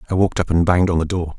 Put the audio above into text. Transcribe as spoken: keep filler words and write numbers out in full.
I walked up and banged on the door.